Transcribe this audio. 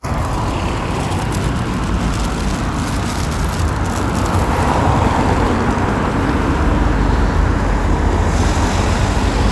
(no speech)